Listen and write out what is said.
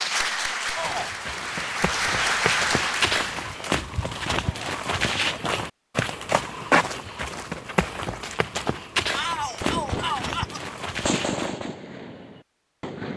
(no speech)